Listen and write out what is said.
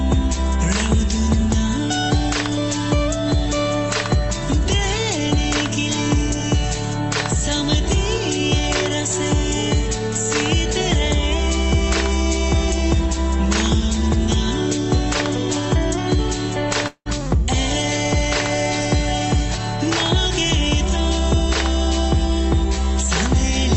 (no speech)